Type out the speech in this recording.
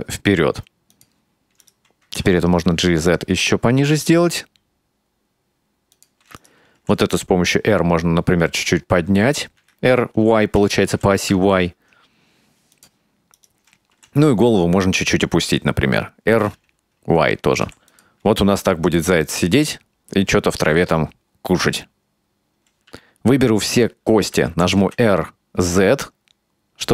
вперед. Теперь это можно GZ еще пониже сделать. Вот это с помощью R можно, например, чуть-чуть поднять. RY получается по оси Y. Ну и голову можно чуть-чуть опустить, например. RY тоже. Вот у нас так будет заяц сидеть и что-то в траве там кушать. Выберу все кости, нажму RZ.